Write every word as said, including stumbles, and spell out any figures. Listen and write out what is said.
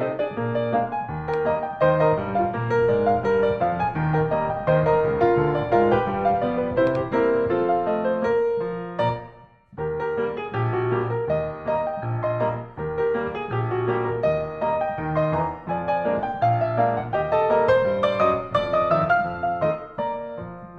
(no speech)